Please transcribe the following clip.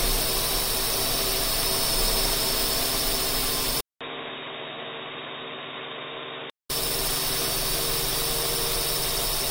(no speech)